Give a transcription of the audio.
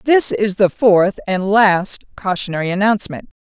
This is the fourth and last cautionary announcement.